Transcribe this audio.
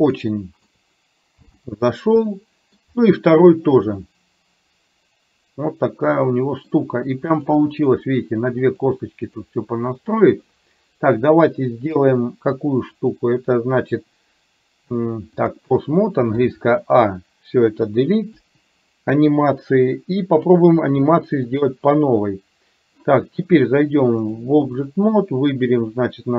очень зашел. Ну и второй тоже. Вот такая у него штука. И прям получилось, видите, на 2 косточки тут все понастроить. Так, давайте сделаем какую штуку. Это значит, так, postmod, английское А. Все это delete анимации. И попробуем анимации сделать по новой. Так, теперь зайдем в Object Mode, выберем, значит,